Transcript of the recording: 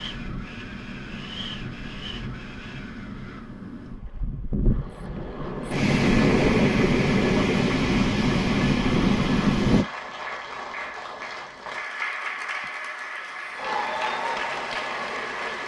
(no speech)